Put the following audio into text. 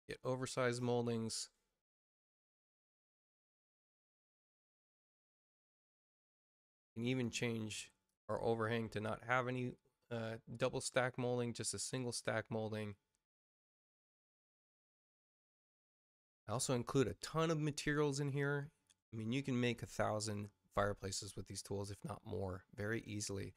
Get oversized moldings. You can even change our overhang to not have any double stack molding, just a single stack molding. I also include a ton of materials in here. I mean, you can make 1,000 fireplaces with these tools, if not more, very easily.